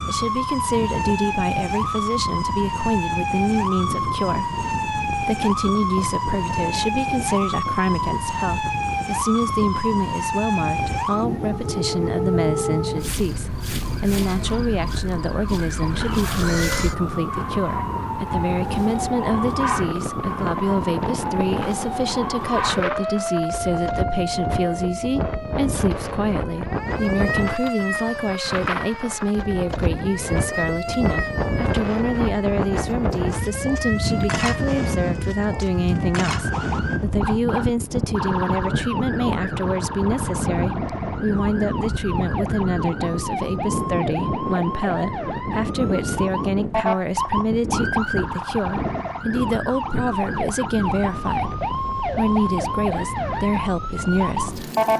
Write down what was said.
It should be considered a duty by every physician to be acquainted with the new means of cure. The continued use of purgatives should be considered a crime against health. As soon as the improvement is well marked, all repetition of the medicine should cease, and the natural reaction of the organism should be permitted to complete the cure. At the very commencement of the disease, a globule of Apis-3 is sufficient to cut short the disease so that the patient feels easy and sleeps quietly. The American provings likewise show that Apis may be of great use in scarlatina. After one or the other of these remedies, the symptoms should be carefully observed without doing anything else. With the view of instituting whatever treatment may afterwards be necessary, we wind up the treatment with another dose of Apis-30, 1 pellet, after which the organic power is permitted to complete the cure. Indeed, the old proverb is again verified: where need is greatest, there help is nearest.